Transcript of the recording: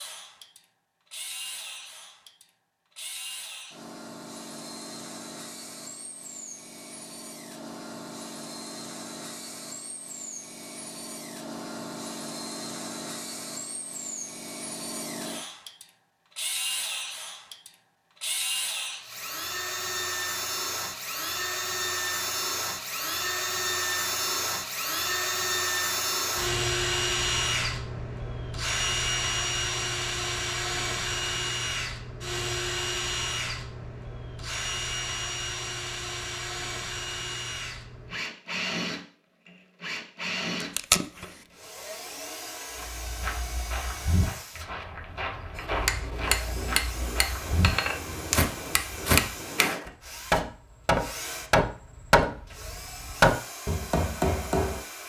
(no speech)